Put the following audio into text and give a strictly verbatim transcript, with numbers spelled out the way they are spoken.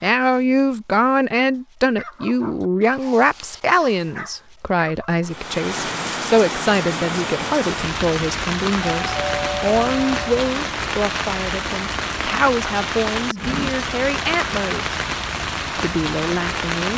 "Now you've gone and done it, you young rapscallions!" cried Isaac Chase, so excited that he could hardly control his trembling voice. "Horns, Will!" Bluff fired at him. "Cows have horns, deer carry antlers!" The dealer laughingly